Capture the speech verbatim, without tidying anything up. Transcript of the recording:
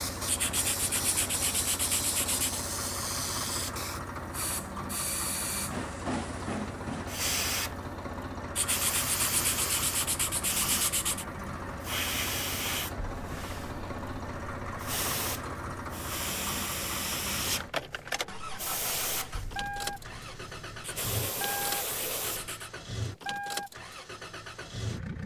(no speech)